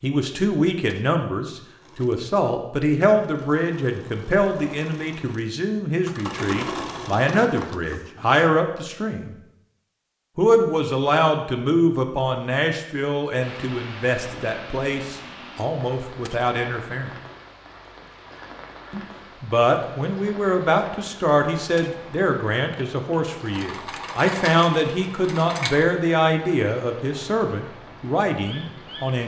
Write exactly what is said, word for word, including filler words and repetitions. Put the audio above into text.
He was too weak in numbers to assault, but he held the bridge and compelled the enemy to resume his retreat by another bridge higher up the stream. Hood was allowed to move upon Nashville and to invest that place almost without interference. But when we were about to start, he said, "There, Grant, is a horse for you." I found that he could not bear the idea of his servant riding on